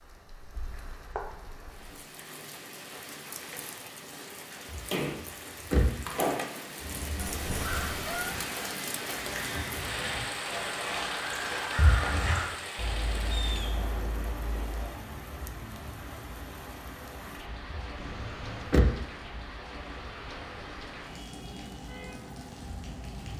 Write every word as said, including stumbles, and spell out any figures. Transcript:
(no speech)